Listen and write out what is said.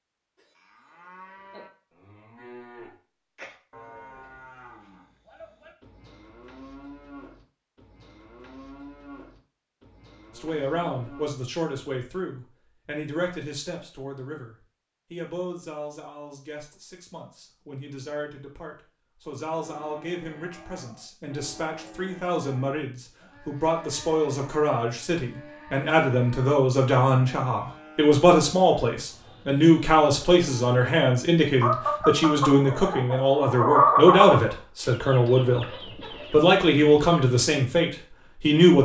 The way around was the shortest way through, and he directed his steps toward the river. He abode Zalzal's guest 6 months, when he desired to depart, so Zalzal gave him rich presents and dispatched 3,000 Marids, who brought the spoils of Karaj city, and added them to those of Jahan Shah. It was but a small place, and new callous places on her hands indicated that she was doing the cooking and all other work. "No doubt of it," said Colonel Woodville. "But likely he will come to the same fate. He knew what